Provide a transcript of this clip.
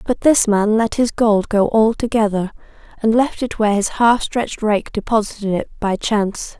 But this man let his gold go altogether, and left it where his half-stretched rake deposited it by chance.